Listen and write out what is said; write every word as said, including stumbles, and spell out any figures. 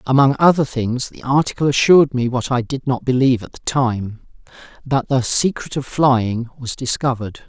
Among other things, the article assured me what I did not believe at the time, that the secret of flying was discovered.